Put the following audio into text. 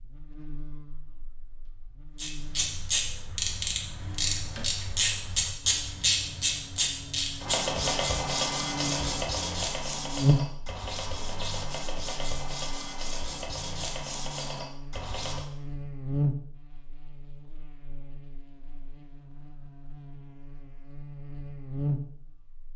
(no speech)